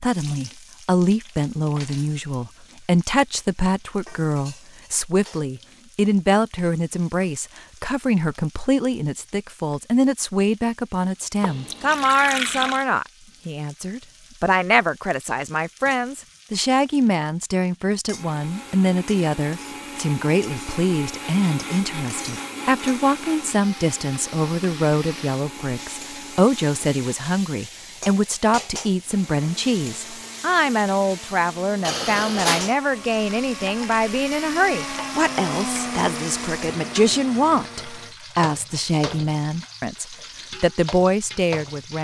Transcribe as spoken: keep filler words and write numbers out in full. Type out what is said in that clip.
Suddenly, a leaf bent lower than usual and touched the patchwork girl. Swiftly, it enveloped her in its embrace, covering her completely in its thick folds, and then it swayed back upon its stem. Some are and some are not, he answered. But I never criticize my friends. The Shaggy Man, staring first at one and then at the other, seemed greatly pleased and interested. After walking some distance over the road of yellow bricks, Ojo said he was hungry and would stop to eat some bread and cheese. I'm an old traveler and have found that I never gain anything by being in a hurry. What else does this crooked magician want? Asked the Shaggy Man. That the boy stared with